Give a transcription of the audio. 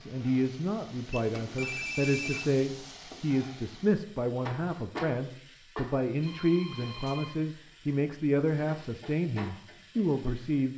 and he is not, replied Athos. That is to say, he is dismissed by one half of France, but by intrigues and promises he makes the other half sustain him. You will perceive